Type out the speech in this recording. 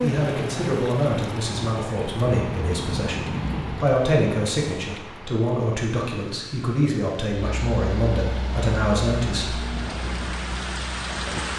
He had a considerable amount of Mrs. Manthorpe's money in his possession. By obtaining her signature to 1 or 2 documents, he could easily obtain much more in London at an hour's notice.